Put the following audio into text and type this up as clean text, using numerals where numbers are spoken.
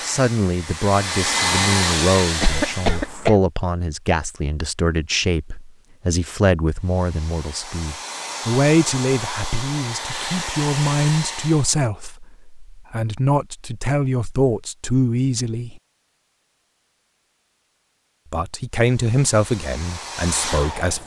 Suddenly, the broad disk of the moon rose and shone full upon his ghastly and distorted shape as he fled with more than mortal speed. The way to live happy is to keep your mind to yourself, and not to tell your thoughts too easily. But he came to himself again, and spoke as